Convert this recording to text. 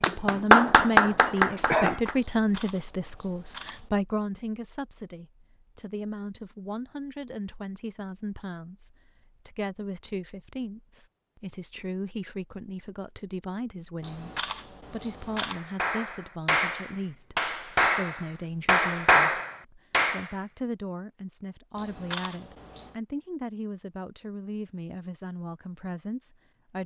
Parliament made the expected return to this discourse by granting a subsidy to the amount of £120,000, together with 2/15. It is true he frequently forgot to divide his winnings, but his partner had this advantage at least: there was no danger of losing. Went back to the door and sniffed audibly at it, and thinking that he was about to relieve me of his unwelcome presence, I